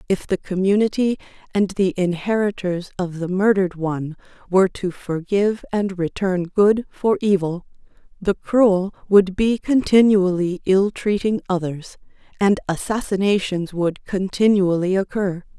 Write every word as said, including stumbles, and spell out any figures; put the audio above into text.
If the community and the inheritors of the murdered one were to forgive and return good for evil, the cruel would be continually ill-treating others, and assassinations would continually occur.